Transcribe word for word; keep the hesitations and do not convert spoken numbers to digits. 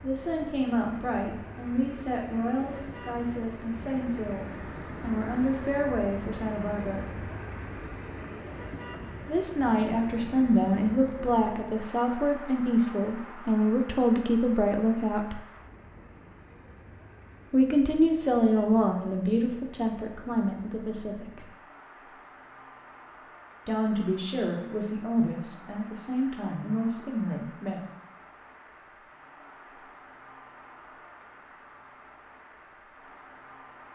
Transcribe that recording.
The sun came up bright, and we set royals, skysails, and studding sails, and were under fair way for Santa Barbara. This night, after sundown, it looked black at the southward and eastward, and we were told to keep a bright look out. We continued sailing along in the beautiful temperate climate of the Pacific. John, to be sure, was the oldest, and at the same time the most ignorant man.